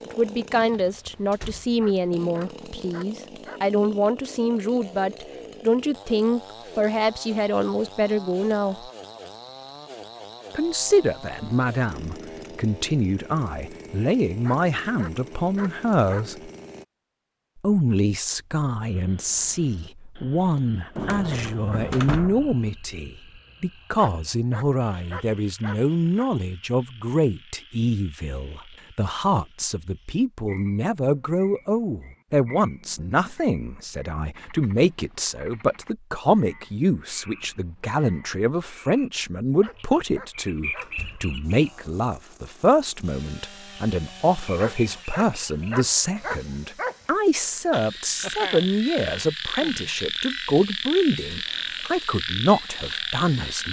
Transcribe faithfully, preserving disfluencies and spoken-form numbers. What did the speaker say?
It would be kindest not to see me anymore, please. I don't want to seem rude, but don't you think perhaps you had almost better go now? Consider then, madame, continued I, laying my hand upon hers. Only sky and sea, one azure enormity, because in Horai there is no knowledge of great evil. The hearts of the people never grow old. There wants nothing, said I, to make it so but the comic use which the gallantry of a Frenchman would put it to, to make love the first moment, and an offer of his person the second. I served seven years' apprenticeship to good breeding. I could not have done as